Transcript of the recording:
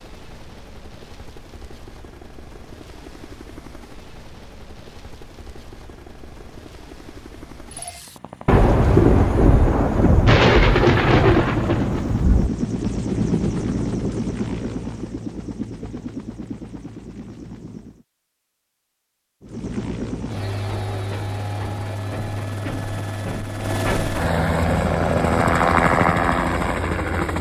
(no speech)